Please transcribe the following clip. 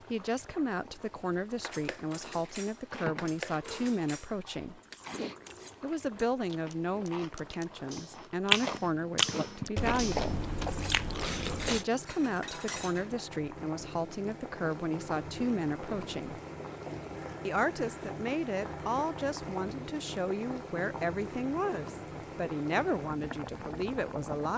He had just come out to the corner of the street and was halting at the curb when he saw two men approaching. It was a building of no mean pretensions, and on a corner which looked to be valuable. He had just come out to the corner of the street and was halting at the curb when he saw two men approaching. The artist that made it all just wanted to show you where everything was, but he never wanted you to believe it was alive.